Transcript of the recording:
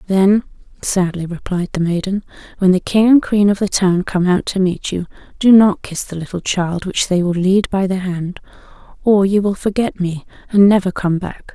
"Then," sadly replied the maiden, "when the king and queen of the town come out to meet you, do not kiss the little child which they will lead by the hand, or you will forget me and never come back.